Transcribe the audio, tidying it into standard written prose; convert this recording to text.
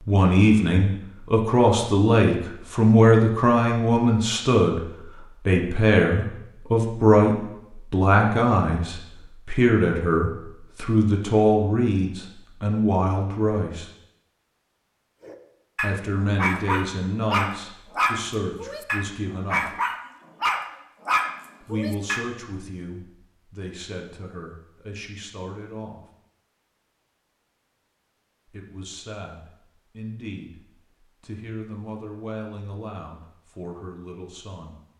One evening, across the lake from where the crying woman stood, a pair of bright black eyes peered at her through the tall reeds and wild rice. After many days and nights, the search was given up. "We will search with you," they said to her as she started off. It was sad, indeed, to hear the mother wailing aloud for her little son.